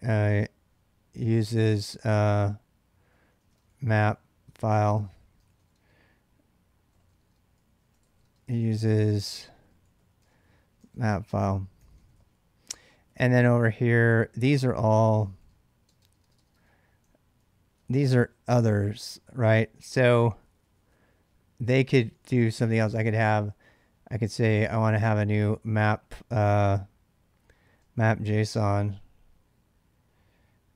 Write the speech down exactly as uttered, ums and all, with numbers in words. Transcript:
uh, uses uh, map file. Uses map file. And then over here, these are all, these are others, right? So they could do something else. I could have, I could say I want to have a new map, uh, map JSON,